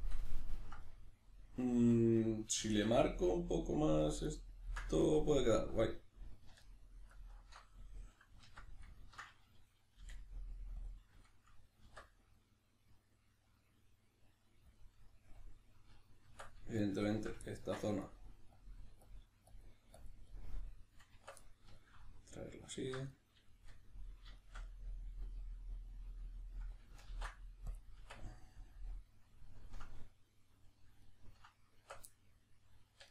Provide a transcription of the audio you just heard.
Si le marco un poco más, esto puede quedar guay. Evidentemente, esta zona. Traerla así.